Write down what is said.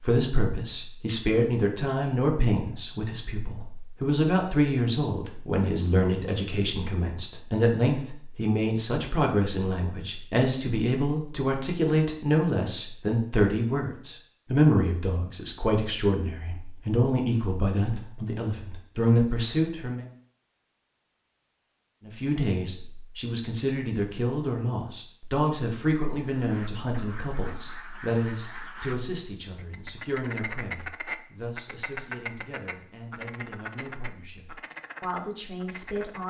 For this purpose he spared neither time nor pains with his pupil, who was about 3 years old when his learned education commenced, and at length he made such progress in language as to be able to articulate no less than 30 words. The memory of dogs is quite extraordinary, and only equaled by that of the elephant. During the pursuit, in a few days, she was considered either killed or lost. Dogs have frequently been known to hunt in couples, that is, to assist each other in securing their prey, thus associating together and admitting of no partnership. While the train sped on